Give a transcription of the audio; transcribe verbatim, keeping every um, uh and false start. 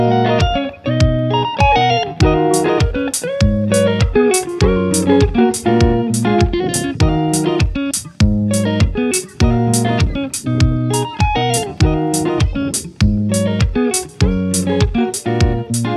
(no speech)